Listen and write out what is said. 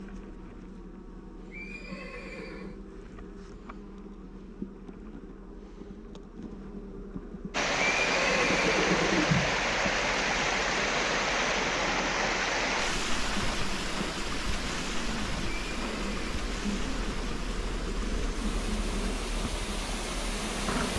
(no speech)